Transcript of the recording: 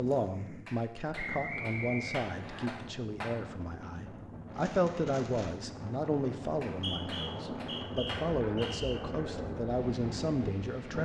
Along, my cap cocked on one side to keep the chilly air from my eye, I felt that I was not only following my nose, but following it so closely that I was in some danger of